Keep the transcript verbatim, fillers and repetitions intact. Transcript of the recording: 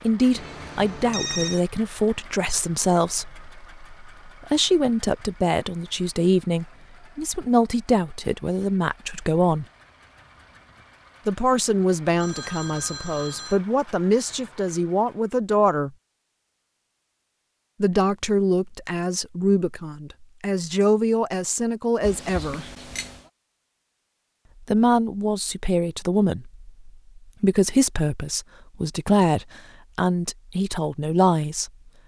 Indeed, I doubt whether they can afford to dress themselves. As she went up to bed on the Tuesday evening, Miss Macnulty doubted whether the match would go on. The parson was bound to come, I suppose, but what the mischief does he want with a daughter? The doctor looked as rubicund, as jovial, as cynical as ever. The man was superior to the woman, because his purpose was declared, and he told no lies.